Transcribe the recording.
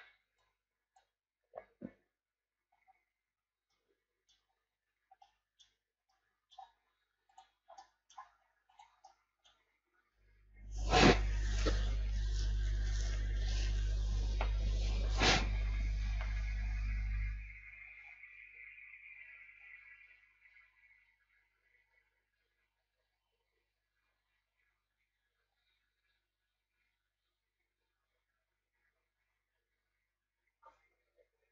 (no speech)